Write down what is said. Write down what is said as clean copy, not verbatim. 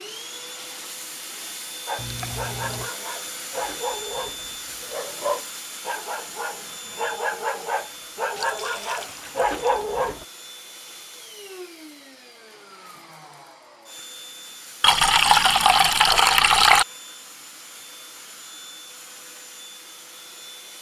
(no speech)